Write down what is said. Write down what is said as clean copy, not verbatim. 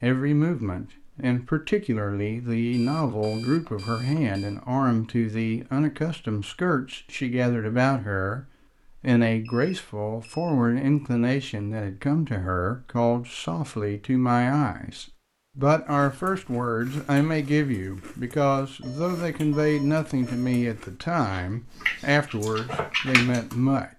every movement, and particularly the novel droop of her hand and arm to the unaccustomed skirts she gathered about her, and a graceful forward inclination that had come to her, called softly to my eyes. But our first words I may give you, because though they conveyed nothing to me at the time, afterwards they meant much.